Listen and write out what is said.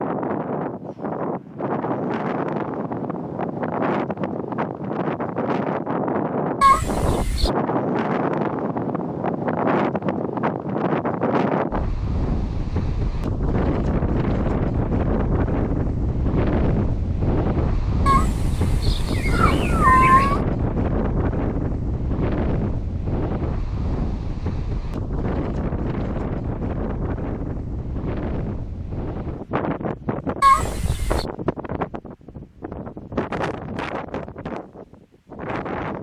(no speech)